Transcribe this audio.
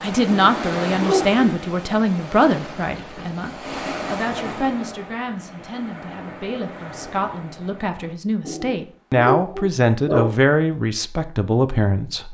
I did not thoroughly understand what you were telling your brother, cried Emma, about your friend Mr. Graham's intending to have a bailiff from Scotland to look after his new estate. Now presented a very respectable appearance.